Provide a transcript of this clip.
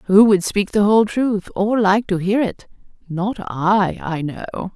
Who would speak the whole truth, or like to hear it? Not I know.